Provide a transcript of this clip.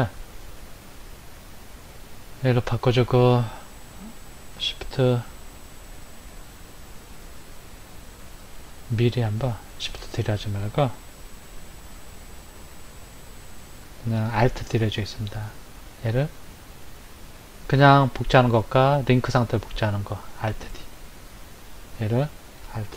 A로 바꿔주고 Shift 미리 한번 Shift 딜하지 말고 그냥 Alt 딜해주겠습니다. 얘를 그냥 복제하는 것과 링크 상태를 복제하는 거 Alt D, 얘를 Alt